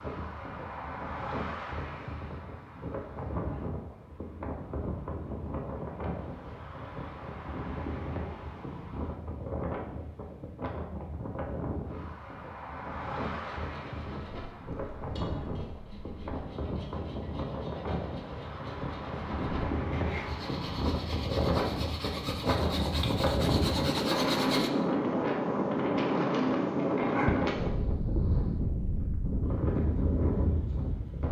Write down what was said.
(no speech)